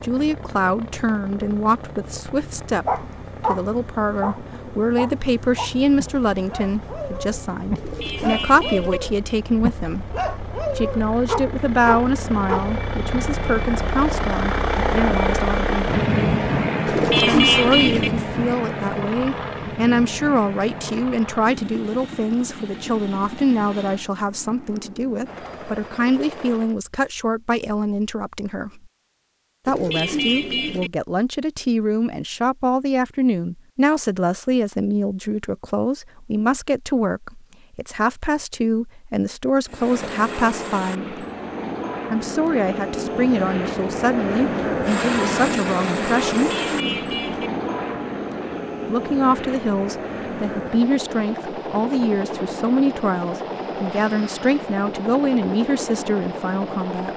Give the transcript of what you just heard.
Julia Cloud turned and walked with swift step to the little parlor where lay the paper she and Mr. Luddington had just signed, and a copy of which he had taken with him. She acknowledged it with a bow and a smile, which Mrs. Perkins pounced on and analyzed audibly. "I'm sorry if you feel it that way, and I'm sure I'll write to you and try to do little things for the children often now that I shall have something to do with." But her kindly feeling was cut short by Ellen interrupting her. "That will rest you. We'll get lunch at a tea room and shop all the afternoon. Now," said Leslie as the meal drew to a close, "we must get to work. It's 2:30, and the stores close at 5:30. I'm sorry I had to spring it on you so suddenly and give you such a wrong impression." Looking off to the hills that had been her strength all the years through so many trials, and gathering strength now to go in and meet her sister in final combat.